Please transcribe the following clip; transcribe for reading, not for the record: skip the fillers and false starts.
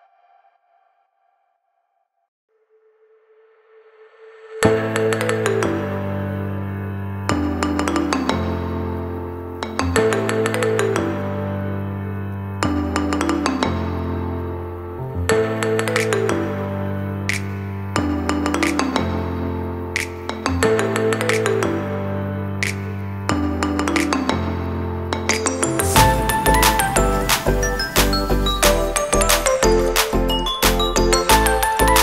(no speech)